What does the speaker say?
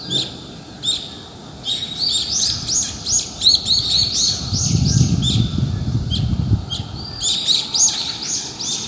(no speech)